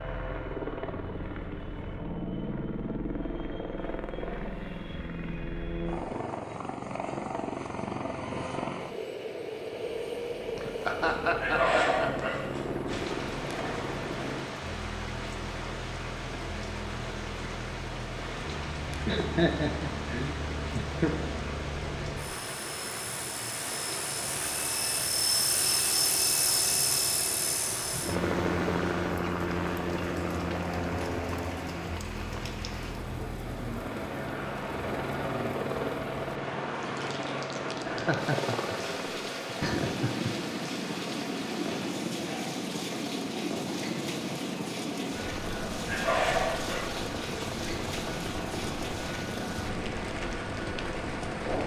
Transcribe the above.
(no speech)